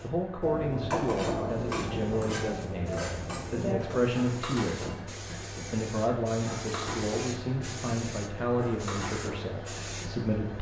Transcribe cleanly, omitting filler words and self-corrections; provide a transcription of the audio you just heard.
The whole courting school, as it was generally designated, is an expression of tears. In the broad lines of this school we seem to find vitality of nature herself, submitted